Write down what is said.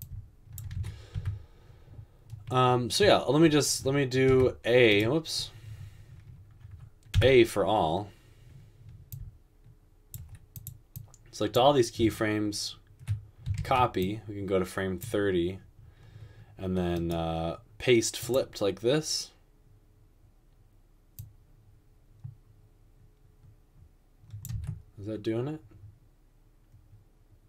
So yeah, let me do A, whoops. A for all. Select all these keyframes, copy, we can go to frame 30, and then paste flipped like this. Is that doing it?